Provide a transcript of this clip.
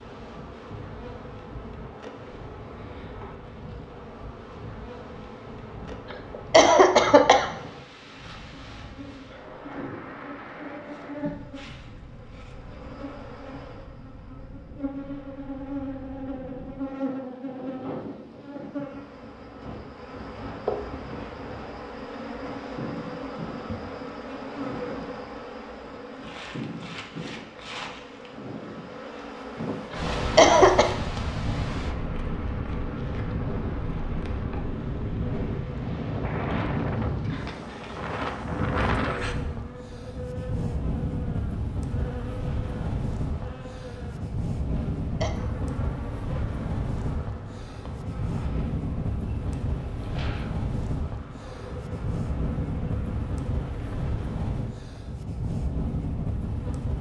(no speech)